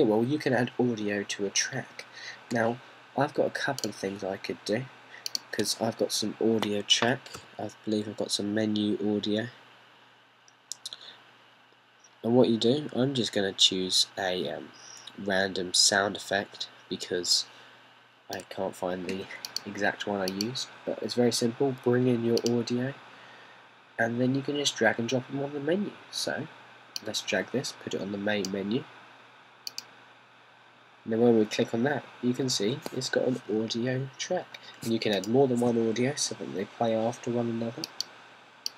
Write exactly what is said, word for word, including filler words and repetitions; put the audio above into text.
Well, you can add audio to a track. Now, I've got a couple of things I could do, because I've got some audio track. I believe I've got some menu audio. And what you do, I'm just going to choose a um, random sound effect, because I can't find the exact one I used. But it's very simple. Bring in your audio, and then you can just drag and drop them on the menu. So, let's drag this, put it on the main menu. And then when we click on that, you can see it's got an audio track. And you can add more than one audio so that they play after one another.